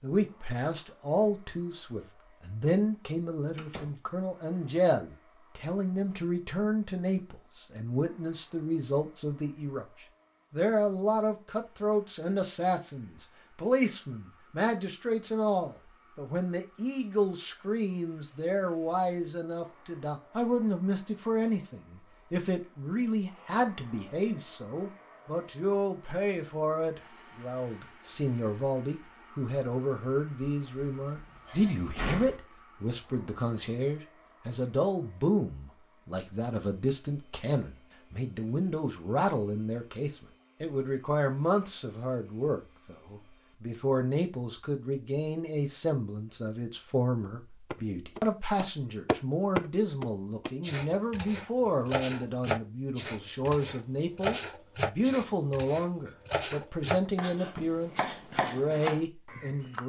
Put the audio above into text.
The week passed all too swift, and then came a letter from Colonel Angel telling them to return to Naples and witness the results of the eruption. "There are a lot of cutthroats and assassins, policemen, magistrates and all. But when the eagle screams, they're wise enough to die. I wouldn't have missed it for anything, if it really had to behave so." "But you'll pay for it," growled Signor Valdi, who had overheard these remarks. "Did you hear it?" whispered the concierge, as a dull boom, like that of a distant cannon, made the windows rattle in their casement. It would require months of hard work, though, before Naples could regain a semblance of its former beauty. A lot of passengers, more dismal-looking, never before landed on the beautiful shores of Naples. Beautiful no longer, but presenting an appearance gray and